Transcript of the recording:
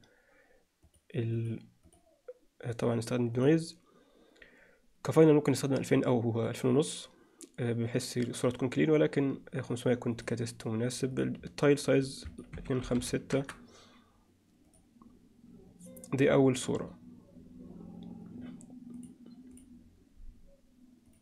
طبعا نستخدم النويز. كفاينل ممكن نستخدم 2000 او 2500 بحيث الصورة تكون كلين، ولكن 500 كنت كتست مناسب. التايل سايز 256. دي اول صورة.